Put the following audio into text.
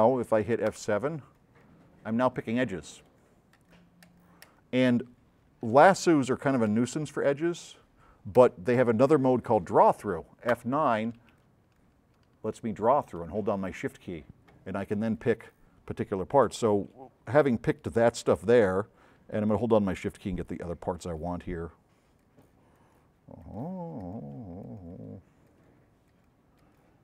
Now if I hit F7, I'm now picking edges. And lassos are kind of a nuisance for edges, but they have another mode called draw through. F9 lets me draw through and hold down my shift key, and I can then pick particular parts. So having picked that stuff there, and I'm going to hold down my shift key and get the other parts I want here. Oh.